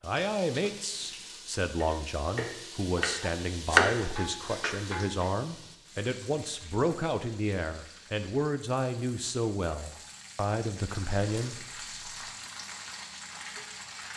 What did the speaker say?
"Aye, aye, mates," said Long John, who was standing by with his crutch under his arm, and at once broke out in the air, and words I knew so well. Pride of the companion,